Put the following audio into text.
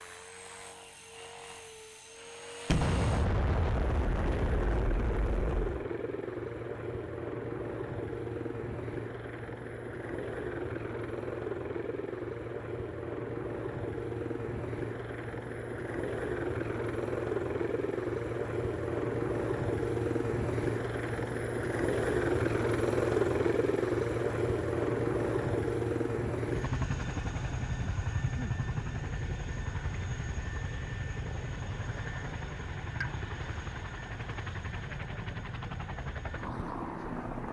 (no speech)